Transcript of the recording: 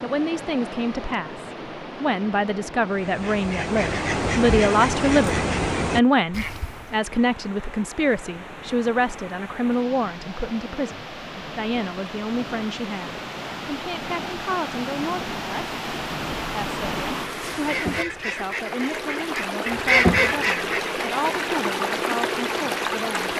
But when these things came to pass, when, by the discovery that Vrain yet lived, Lydia lost her liberty, and when, as connected with the conspiracy, she was arrested on a criminal warrant and put into prison, Diana was the only friend she had. "And can't Captain Carleton go north with us?" asked Sylvia, who had convinced herself that when Mr. Lincoln was in charge of the government, that all the trouble would have solved in court for them.